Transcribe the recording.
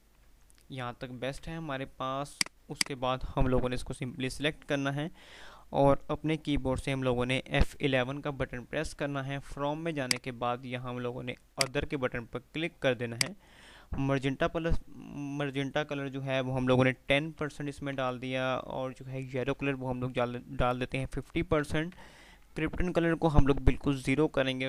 यहाँ तक बेस्ट है हमारे पास। उसके बाद हम लोगों ने इसको सिंपली सिलेक्ट करना है और अपने कीबोर्ड से हम लोगों ने F11 का बटन प्रेस करना है। फ्रॉम में जाने के बाद यहाँ हम लोगों ने अदर के बटन पर क्लिक कर देना है। मर्जेंटा कलर जो है वो हम लोगों ने 10% इसमें डाल दिया और जो है येलो कलर वो हम लोग डाल देते हैं 50%। क्रिप्टन कलर को हम लोग बिल्कुल 0 करेंगे